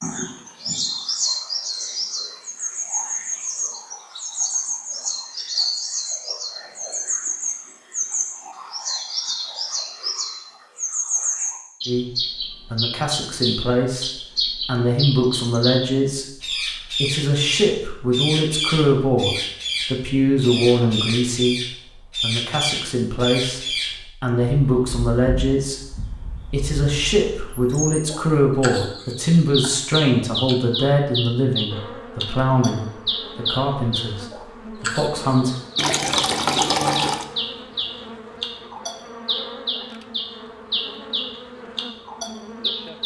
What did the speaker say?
And the cassocks in place, and the hymn books on the ledges. It is a ship with all its crew aboard. The pews are worn and greasy, and the cassocks in place, and the hymn books on the ledges. It is a ship with all its crew aboard. The timbers strain to hold the dead and the living, the ploughmen, the carpenters, the fox hunters.